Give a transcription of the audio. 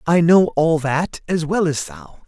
I know all that as well as thou.